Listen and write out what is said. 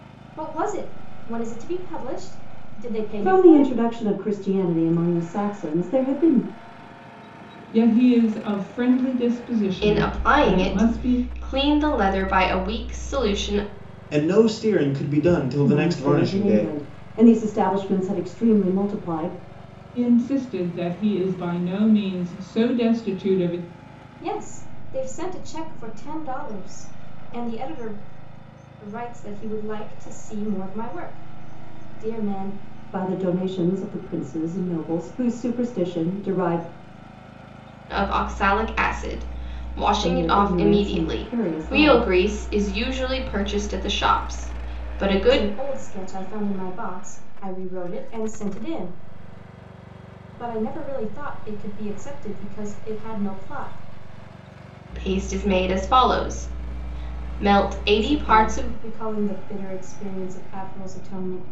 What was it? When is it to be published? Did they pay From the introduction of Christianity among the Saxons, there had been... Yet he is of friendly disposition. In applying it, clean the leather by a weak solution. And no steering could be done till the next varnishing day. And these establishments had extremely multiplied. He insisted that he is by no means so destitute of it. Yes, they've sent a check for $10, and the editor writes that he would like to see more of my work. Dear man, by the donations of the princes and nobles whose superstition derived of oxalic acid, washing it off immediately. Wheel grease is usually purchased at the shops, but a good... It's an old sketch I found in my box. I rewrote it and sent it in. But I never really thought it could be accepted because it had no plot. Paste is made as follows. Melt 80 parts of... Recalling the bitter experience of April's atonement.